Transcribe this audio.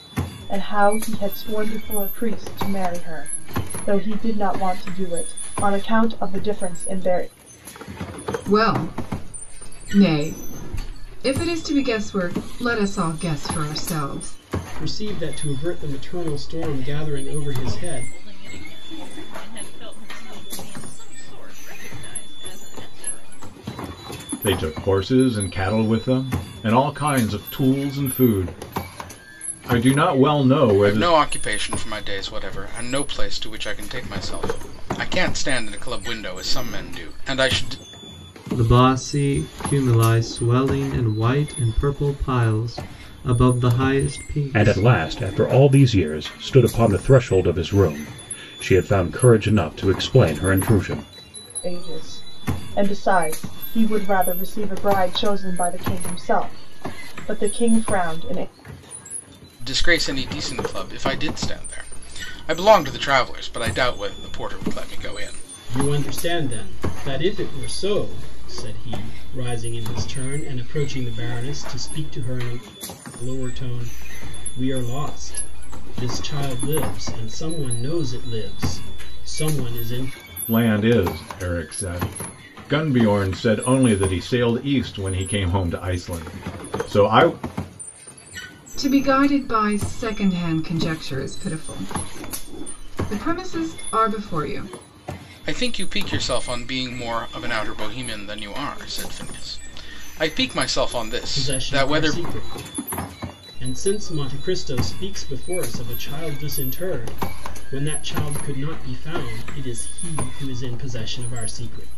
and how he had sworn before a priest to marry her, though he did not want to do it, on account of the difference in their... Well, nay, if it is to be guesswork, let us all guess for ourselves. Perceived that to avert the maternal storm gathering over his head, they took horses and cattle with them, and all kinds of tools and food. I do not well know where I have no occupation for my days whatever, and no place to which I can take myself. I can't stand in a club window as some men do, and I should... The bossy cumuli swelling in white and purple piles above the highest peaks. And at last, after all these years, stood upon the threshold of his room. She had found courage enough to explain her intrusion. Ages. And besides, he would rather receive a bride chosen by the king himself. But the king frowned and... disgrace any decent club if I did stand there. I belong to the Travelers, but I doubt whether the porter would let me go in. You understand, then, that if it were so, said he, rising in his turn and approaching the Baroness to speak to her in a lower tone, we are lost. This child lives, and someone knows it lives. Someone is in... Land is, Eric said. Gunnbjorn said only that he sailed east when he came home to Iceland. So I... To be guided by second-hand conjecture is pitiful. The premises are before you. I think you pique yourself on being more of an outer Bohemian than you are, said Phineas. I pique myself on this, possession that whether... Secret. And since Monte Cristo speaks before us of a child disinterred, when that child could not be found, it is he who is in possession of our secret.